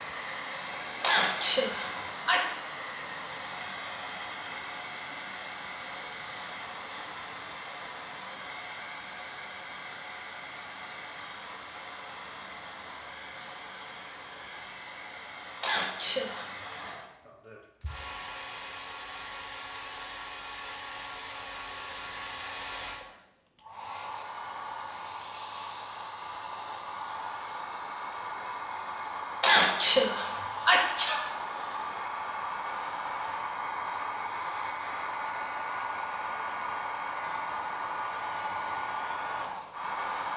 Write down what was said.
(no speech)